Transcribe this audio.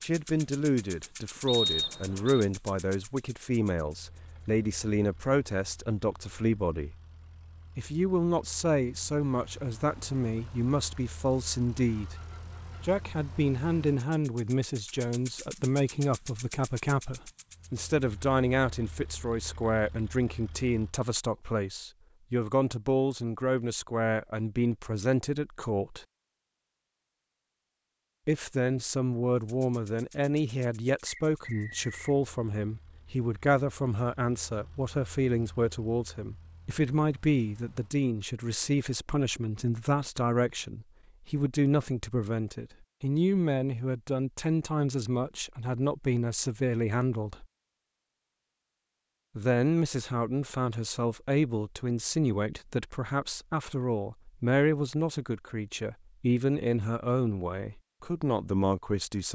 She had been deluded, defrauded, and ruined by those wicked females, Lady Selina Protest and Dr. Fleabody. "If you will not say so much as that to me, you must be false indeed." Jack had been hand in hand with Mrs. Jones at the making up of the Kappa Kappa. "Instead of dining out in Fitzroy Square and drinking tea in Tavistock Place, you have gone to balls in Grosvenor Square and been presented at court." If then some word warmer than any he had yet spoken should fall from him, he would gather from her answer what her feelings were towards him. If it might be that the Dean should receive his punishment in that direction, he would do nothing to prevent it. He knew men who had done 10 times as much and had not been as severely handled. Then Mrs. Houghton found herself able to insinuate that perhaps, after all, Mary was not a good creature, even in her own way. Could not the Marquis do